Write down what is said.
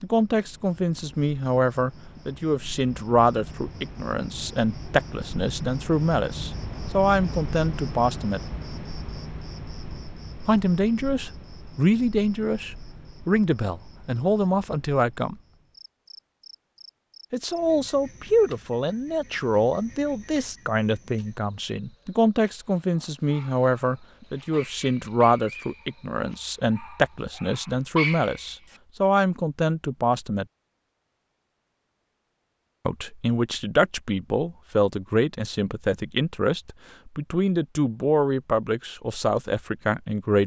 The context convinces me, however, that you have sinned rather through ignorance and tactlessness than through malice, so I am content to pass the matter. Find him dangerous? Really dangerous? Ring the bell and hold him off until I come. It's all so beautiful and natural until this kind of thing comes in. The context convinces me, however, that you have sinned rather through ignorance and tactlessness than through malice, so I am content to pass the matter. In which the Dutch people felt a great and sympathetic interest between the two Boer republics of South Africa and Great